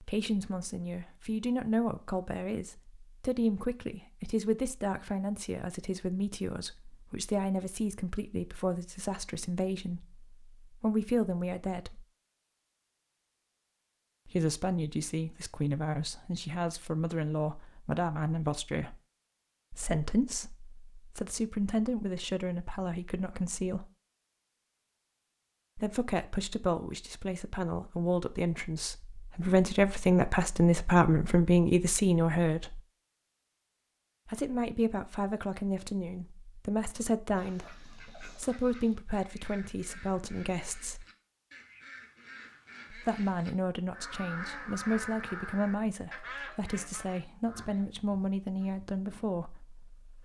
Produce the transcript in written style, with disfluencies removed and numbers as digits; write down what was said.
"Patience, monseigneur, for you do not know what Colbert is. Study him quickly. It is with this dark financier as it is with meteors, which the eye never sees completely before the disastrous invasion. When we feel them we are dead." "He is a Spaniard, you see, this queen of ours, and she has for mother-in-law Madame Anne of Austria." "Sentence?" said the superintendent with a shudder and a pallor he could not conceal. Then Fouquet pushed a bolt which displaced the panel and walled up the entrance, and prevented everything that passed in this apartment from being either seen or heard. As it might be about 5 o'clock in the afternoon, the masters had dined. Supper was being prepared for 20 subaltern guests. That man, in order not to change, must most likely become a miser, that is to say, not spend much more money than he had done before.